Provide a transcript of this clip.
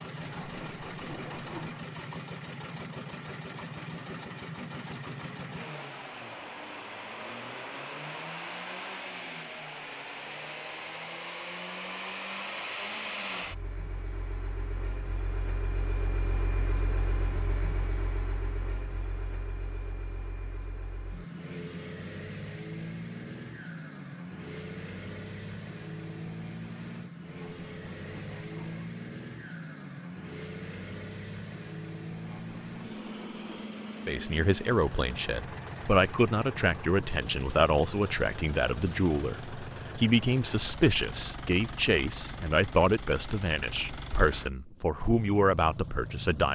Near his aeroplane shed. But I could not attract your attention without also attracting that of the jeweler. He became suspicious, gave chase, and I thought it best to vanish. Person for whom you were about to purchase a diamond.